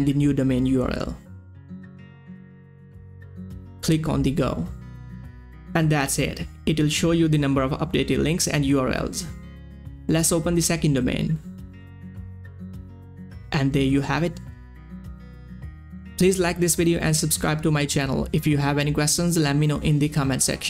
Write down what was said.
the new domain URL. Click on the Go. And that's it. It will show you the number of updated links and URLs. Let's open the second domain. And there you have it. Please like this video and subscribe to my channel. If you have any questions, let me know in the comment section.